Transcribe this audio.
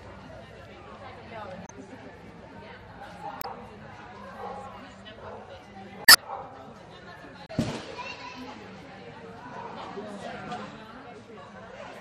(no speech)